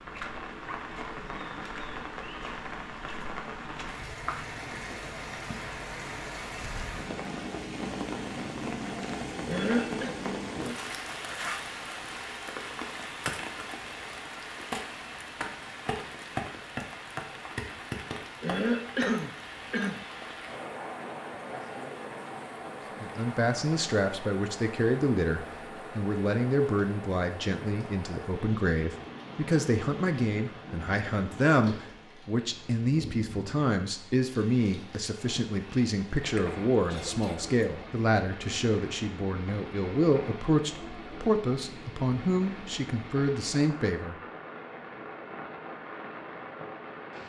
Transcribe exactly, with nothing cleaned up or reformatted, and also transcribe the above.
Unfastened the straps by which they carried the litter, and were letting their burden glide gently into the open grave, because they hunt my game, and I hunt them, which in these peaceful times is for me a sufficiently pleasing picture of war on a small scale. The latter, to show that she bore no ill will, approached Porthos, upon whom she conferred the same favor.